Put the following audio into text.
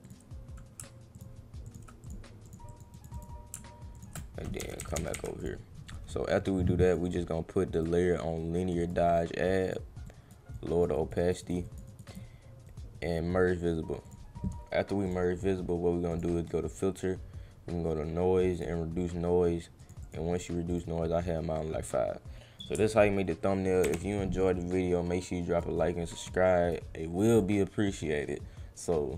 And then come back over here. So after we do that, we just gonna put the layer on linear dodge add, lower the opacity, and merge visible. After we merge visible, what we're gonna do is go to filter, we can go to noise and reduce noise. And once you reduce noise, I have mine like 5. So that's how you make the thumbnail. If you enjoyed the video, make sure you drop a like and subscribe. It will be appreciated. So